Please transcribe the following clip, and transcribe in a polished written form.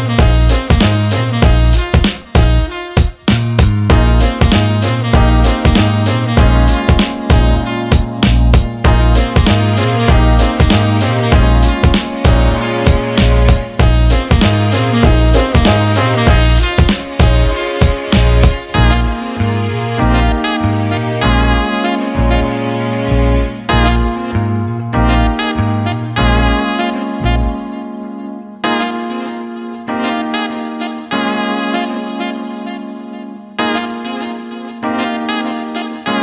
(no speech)